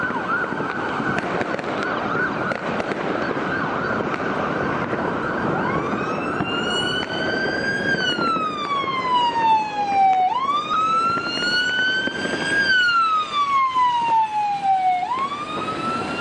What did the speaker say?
(no speech)